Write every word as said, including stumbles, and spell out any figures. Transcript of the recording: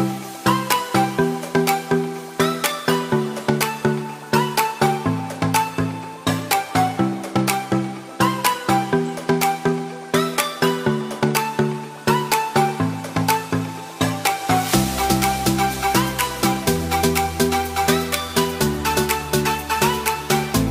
(no speech)